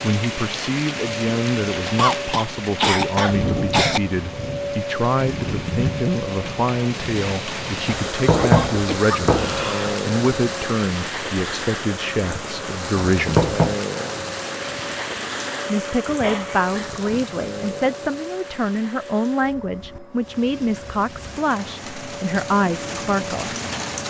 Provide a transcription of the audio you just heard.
When he perceived again that it was not possible for the army to be defeated, he tried to bethink him of a fine tale which he could take back to his regiment, and with it turn the expected shafts of derision. Miss Picolet bowed gravely and said something in return in her own language, which made Miss Cox blush and her eyes sparkle.